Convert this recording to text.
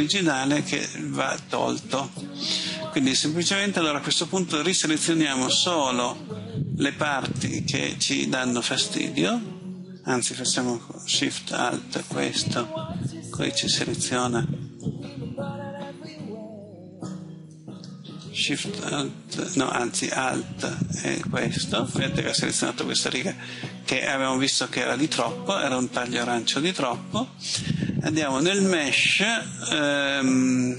originale che va tolto. Quindi semplicemente allora a questo punto riselezioniamo solo le parti che ci danno fastidio, anzi facciamo Shift Alt questo, poi ci seleziona Shift Alt, no anzi Alt e questo, vedete che ha selezionato questa riga che avevamo visto che era di troppo, era un taglio arancio di troppo. Andiamo nel mesh,